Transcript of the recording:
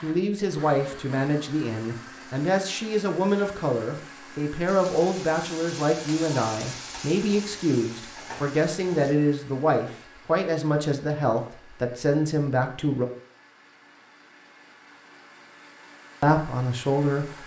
He leaves his wife to manage the inn, and as she is a woman of color, a pair of old bachelors like you and I may be excused for guessing that it is the wife, quite as much as the health, that sends him back to Rome. Lap on the shoulder